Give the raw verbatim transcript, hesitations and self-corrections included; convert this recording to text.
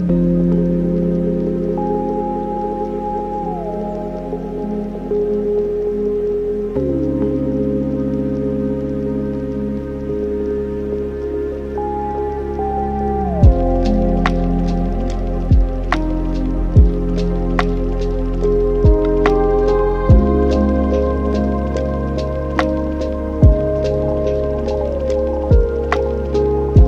(no speech)